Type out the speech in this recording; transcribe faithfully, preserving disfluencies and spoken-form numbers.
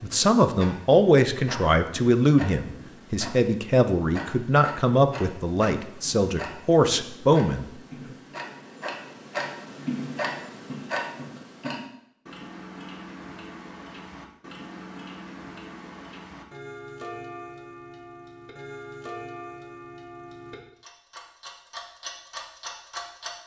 but some of them always contrived to elude him. His heavy cavalry could not come up with the light Seljuk horse bowmen.